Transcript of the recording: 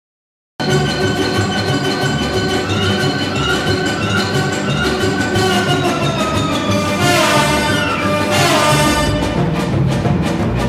(no speech)